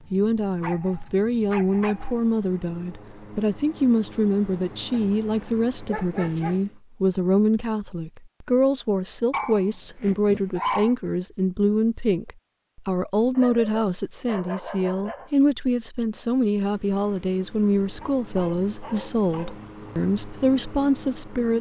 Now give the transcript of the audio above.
You and I were both very young when my poor mother died, but I think you must remember that she, like the rest of her family, was a Roman Catholic. Girls wore silk waists embroidered with anchors in blue and pink. Our old moated house at Sandyseal, in which we have spent so many happy holidays when we were schoolfellows, is sold. The responsive spirit